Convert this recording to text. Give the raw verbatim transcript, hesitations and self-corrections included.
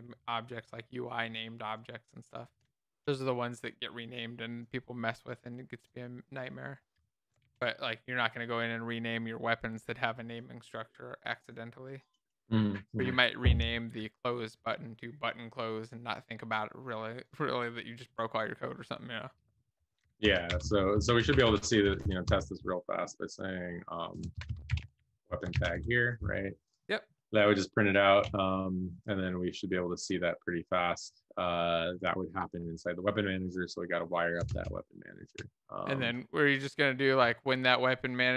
objects like U I named objects and stuff. Those are the ones that get renamed and people mess with, and it gets to be a nightmare. But like, you're not going to go in and rename your weapons that have a naming structure accidentally. Mm-hmm. Or you might rename the close button to button close and not think about it really, really that you just broke all your code or something. Yeah. Yeah. So, so we should be able to see that, you know, test this real fast by saying um, weapon tag here, right? Yep. That would just print it out, um, and then we should be able to see that pretty fast. Uh, that would happen inside the weapon manager, so we got to wire up that weapon manager. Um, and then we're just gonna do like when that weapon manager